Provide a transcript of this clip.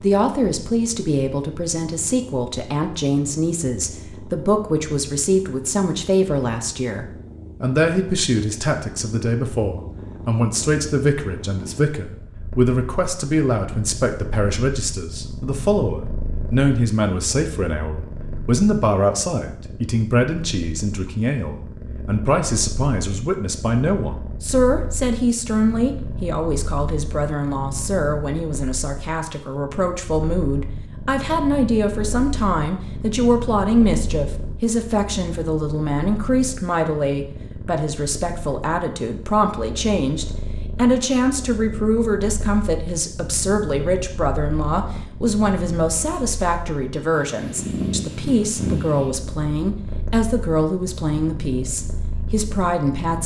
The author is pleased to be able to present a sequel to Aunt Jane's Nieces, the book which was received with so much favour last year. And there he pursued his tactics of the day before, and went straight to the vicarage and its vicar, with a request to be allowed to inspect the parish registers. The follower, knowing his man was safe for an hour, was in the bar outside, eating bread and cheese and drinking ale, and Bryce's surprise was witnessed by no one. "Sir," said he sternly, he always called his brother-in-law sir when he was in a sarcastic or reproachful mood, "I've had an idea for some time that you were plotting mischief." His affection for the little man increased mightily, but his respectful attitude promptly changed, and a chance to reprove or discomfit his absurdly rich brother-in-law was one of his most satisfactory diversions, which the piece the girl was playing, as the girl who was playing the piece. His pride in Pat's